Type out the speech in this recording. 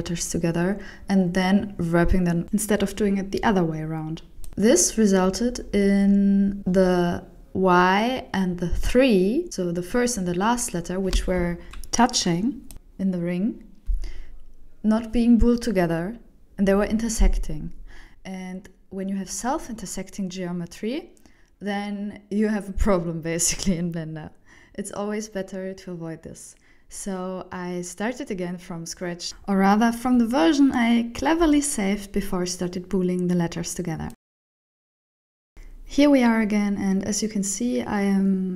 letters together and then wrapping them instead of doing it the other way around. This resulted in the Y and the 3, so the first and the last letter, which were touching in the ring, not being booled together, and they were intersecting. And when you have self-intersecting geometry, then you have a problem basically in Blender. It's always better to avoid this. So I started again from scratch, or rather from the version I cleverly saved before I started booling the letters together. Here we are again, and as you can see, I am